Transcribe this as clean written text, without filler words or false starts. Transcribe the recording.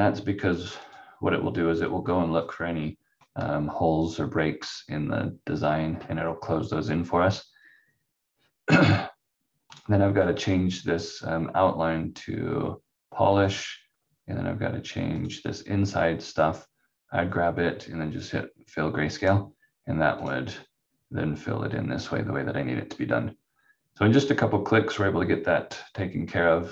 That's because what it will do is it will go and look for any holes or breaks in the design, and it'll close those in for us. Then I've got to change this outline to polish, and then I've got to change this inside stuff. I'd grab it and then just hit fill grayscale, and that would then fill it in this way, the way that I need it to be done. So in just a couple clicks, we're able to get that taken care of.